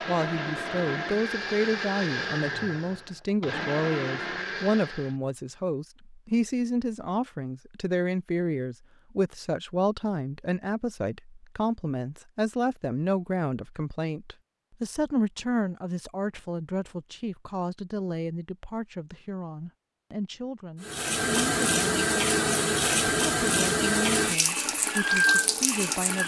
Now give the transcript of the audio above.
while he bestowed those of greater value on the 2 most distinguished warriors, one of whom was his host, he seasoned his offerings to their inferiors with such well-timed and apposite compliments as left them no ground of complaint. The sudden return of this artful and dreadful chief caused a delay in the departure of the Huron, and children, which was succeeded by another